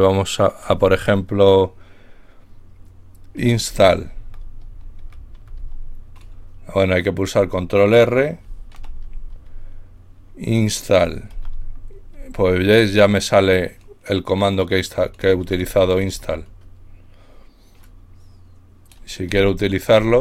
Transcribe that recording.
Vamos a por ejemplo, install. Bueno, hay que pulsar control R. Install. Pues veis, ya me sale el comando que he utilizado, install. Si quiero utilizarlo,